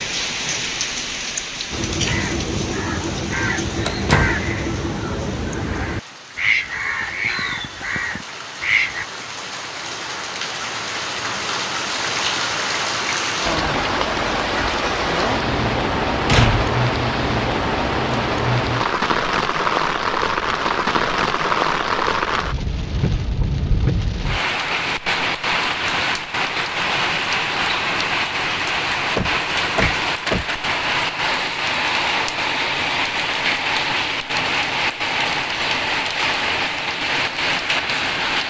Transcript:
(no speech)